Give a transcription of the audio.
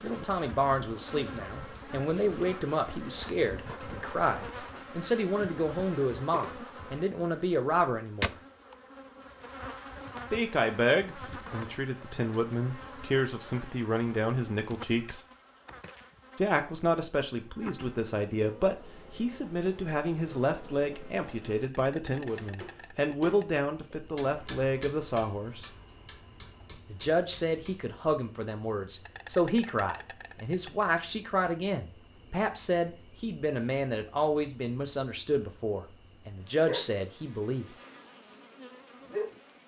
Little Tommy Barnes was asleep now, and when they waked him up he was scared and cried and said he wanted to go home to his mom and didn't want to be a robber anymore. "Speak, I beg," entreated the Tin Woodman, tears of sympathy running down his nickel cheeks. Jack was not especially pleased with this idea, but he submitted to having his left leg amputated by the Tin Woodman, and whittled down to fit the left leg of the Sawhorse. The judge said he could hug him for them words, so he cried, and his wife she cried again. Pap said he'd been a man that had always been misunderstood before, and the judge said he believed it.